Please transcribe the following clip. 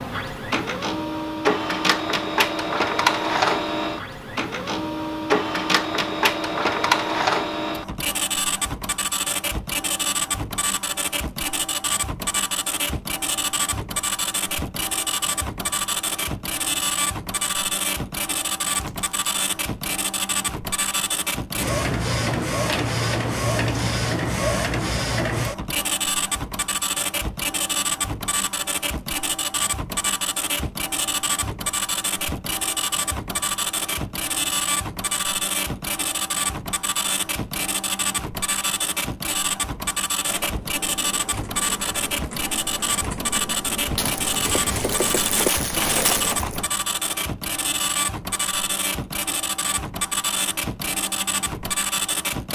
(no speech)